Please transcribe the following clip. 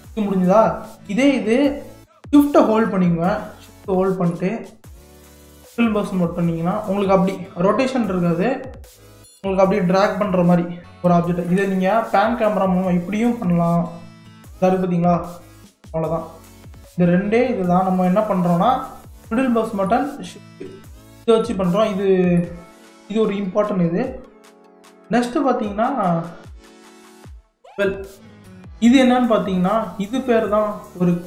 முடிஞ்சதா? இது ஷிஃப்ட்டை ஹோல்ட் பண்ணிக்குங்க. ஷிஃப்ட் ஹோல்ட் பண்ணிட்டு ஃபில் பர்சன் மோட் பண்ணிங்கன்னா உங்களுக்கு அப்படி ரொட்டேஷன் இருக்காது, உங்களுக்கு அப்படியே ட்ராக் பண்ணுற மாதிரி ஒரு ஆப்ஜெக்ட். இதை நீங்கள் பேன் கேமரா மூலம் இப்படியும் பண்ணலாம். அது பார்த்தீங்களா? அவ்வளோதான். இது ரெண்டே இதுதான். நம்ம என்ன பண்ணுறோன்னா மிடில் பர்ஸ் பட்டன் ஷிஃப்ட் இதை வச்சு பண்ணுறோம். இது ஒரு இம்பார்ட்டன்ட். இது நெக்ஸ்ட்டு பார்த்தீங்கன்னா இது என்னன்னு பார்த்தீங்கன்னா இது பேர் தான் ஒரு